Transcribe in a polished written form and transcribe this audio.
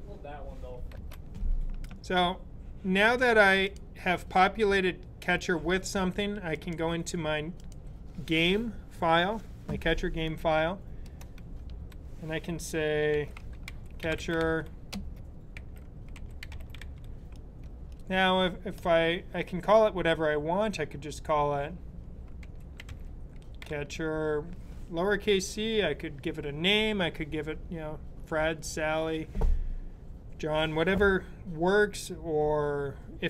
That one though. So now that I have populated catcher with something, I can go into my game file, my catcher game file, and I can say catcher. Now if I can call it whatever I want. I could just call it catcher lowercase c. I could give it a name. I could give it, you know, Fred, Sally, John, whatever works. Or